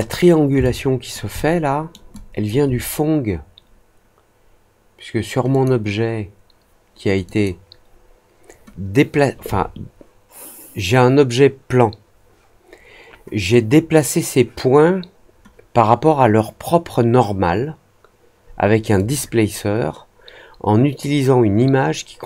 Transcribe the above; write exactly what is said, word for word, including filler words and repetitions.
La triangulation qui se fait là, elle vient du Phong. Puisque sur mon objet qui a été déplacé, enfin, j'ai un objet plan. J'ai déplacé ces points par rapport à leur propre normale avec un displacer en utilisant une image qui